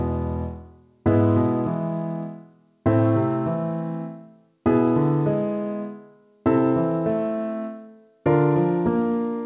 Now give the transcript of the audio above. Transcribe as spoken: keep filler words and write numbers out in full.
(no speech)